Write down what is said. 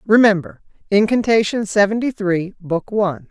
Remember, Incantation 73, Book 1.